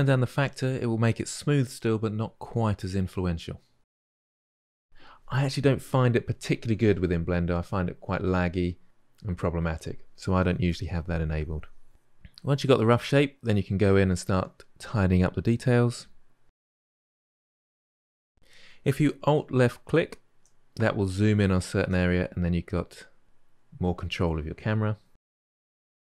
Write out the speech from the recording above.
And down the factor, it will make it smooth still, but not quite as influential. I actually don't find it particularly good within Blender. I find it quite laggy and problematic, so I don't usually have that enabled. Once you've got the rough shape, then you can go in and start tidying up the details. If you Alt left click, that will zoom in on a certain area, and then you've got more control of your camera.